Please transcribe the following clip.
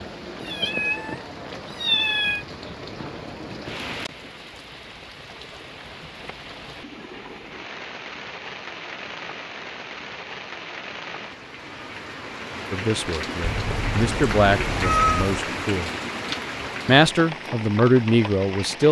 Of this work, Mr. Black was the most cruel. Master of the murdered Negro was still